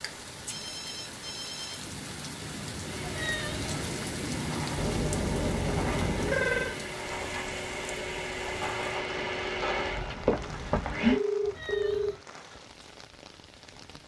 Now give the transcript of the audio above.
(no speech)